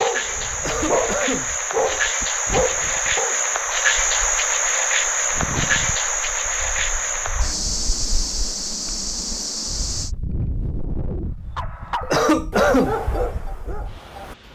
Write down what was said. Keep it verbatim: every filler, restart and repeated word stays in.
(no speech)